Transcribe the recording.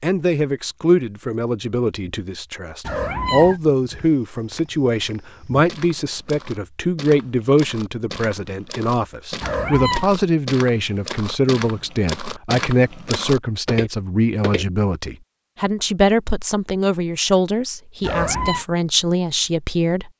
and they have excluded from eligibility to this trust all those who, from situation, might be suspected of too great devotion to the President in office. With a positive duration of considerable extent, I connect the circumstance of re-eligibility. "Hadn't you better put something over your shoulders?" he asked deferentially as she appeared.